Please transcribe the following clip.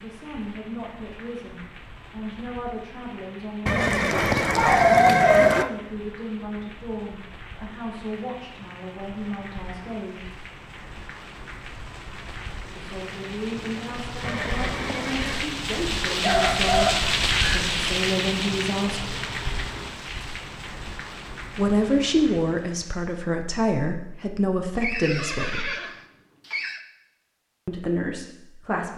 The sun had not yet risen, and no other traveller was on the road. Through the dim light of dawn, a house or watchtower where he might ask aid. The soldier leaving the house to the sailor when he was asked. Whatever she wore as part of her attire had no effect in this way. To the nurse, clasping